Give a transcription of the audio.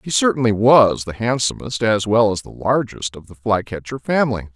He certainly was the handsomest as well as the largest of the flycatcher family.